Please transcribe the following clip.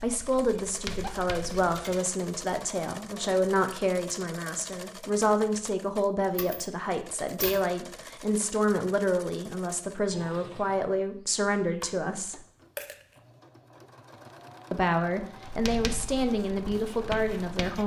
I scolded the stupid fellows well for listening to that tale, which I would not carry to my master, resolving to take a whole bevy up to the heights at daylight and storm it literally unless the prisoner were quietly surrendered to us. The bower, and they were standing in the beautiful garden of their home.